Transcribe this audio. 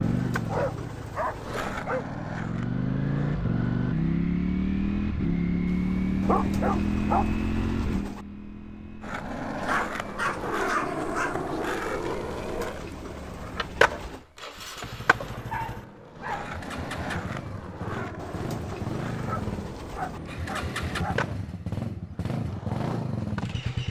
(no speech)